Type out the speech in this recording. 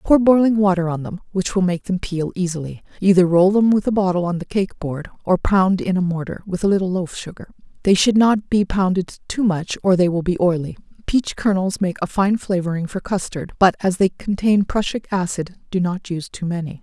Pour boiling water on them, which will make them peel easily. Either roll them with a bottle on the cake board or pound in a mortar with a little loaf sugar. They should not be pounded too much or they will be oily. Peach kernels make a fine flavoring for custard, but as they contain prussic acid, do not use too many.